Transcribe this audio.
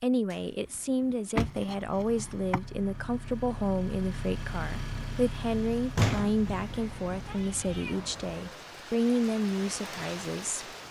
Anyway, it seemed as if they had always lived in the comfortable home in the freight car, with Henry flying back and forth from the city each day, bringing them new surprises.